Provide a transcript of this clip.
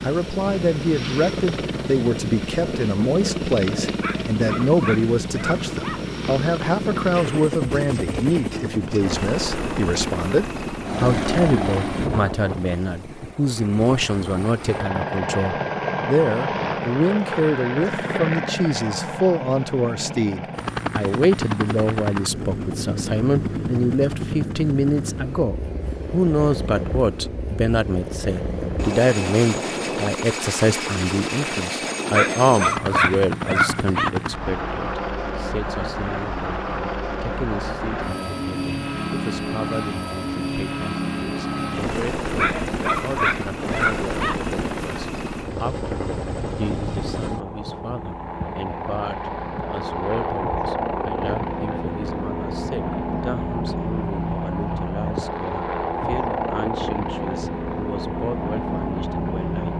I replied that he had directed they were to be kept in a moist place and that nobody was to touch them. "I'll have half a crown's worth of brandy, neat, if you please, miss," he responded. How terrible, muttered Bernard, whose emotions were not yet under control. There, the wind carried a whiff from the cheeses full onto our steed. "I waited below while you spoke with Sir Simon, and you left 15 minutes ago. Who knows but what Bernard might say. Did I remember? I exercised undue influence. I am, as well as can be expected," said Sir Simon, taking his seat at the table, which was covered in mountain papers. After all, he is the son of his father, and but, as Walter was, I loved him for his mother's sake. Durham's room overlooked a large square filled with ancient trees. It was both well furnished and well lighted.